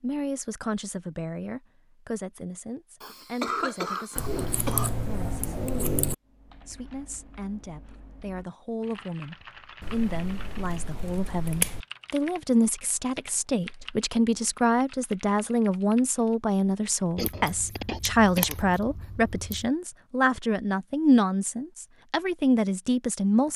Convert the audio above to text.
Marius was conscious of a barrier, Cosette's innocence, and Cosette of the soul. Sweetness and depth, they are the whole of woman. In them lies the whole of heaven. They lived in this ecstatic state, which can be described as the dazzling of one soul by another soul. Yes, childish prattle, repetitions, laughter at nothing, nonsense, everything that is deepest and most